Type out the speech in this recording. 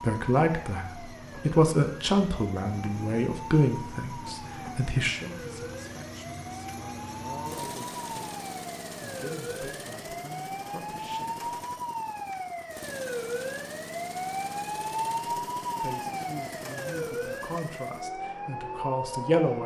Dirk liked that. It was a gentle landing way of doing things, and he showed satisfaction. Phase 2 removed the contrast and to cast a yellow